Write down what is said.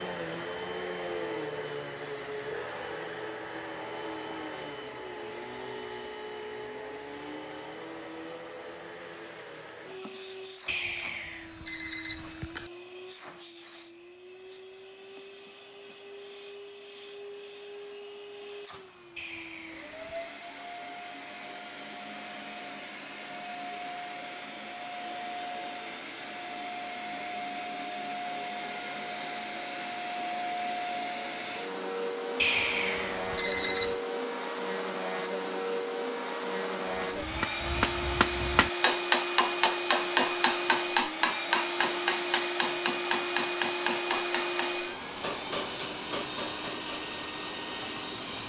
(no speech)